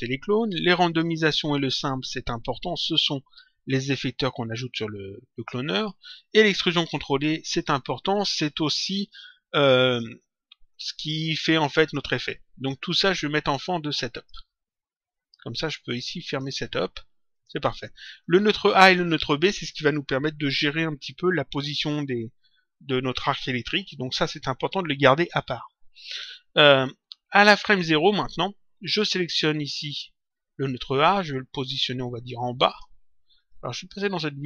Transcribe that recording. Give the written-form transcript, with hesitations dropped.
ajouter les clones. Les randomisations et le simple, c'est important, ce sont les effecteurs qu'on ajoute sur le cloneur. Et l'extrusion contrôlée, c'est important, c'est aussi ce qui fait en fait notre effet. Donc tout ça, je vais mettre en fond de setup. Comme ça, je peux ici fermer setup. C'est parfait. Le neutre A et le neutre B, c'est ce qui va nous permettre de gérer un petit peu la position de notre arc électrique. Donc ça, c'est important de le garder à part. À la frame 0 maintenant, je sélectionne ici le neutre A, je vais le positionner, on va dire, en bas. Alors je suis passé dans cette